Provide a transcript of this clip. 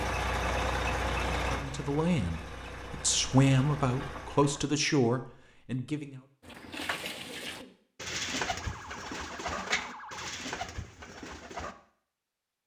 to the land. It swam about close to the shore and giving out.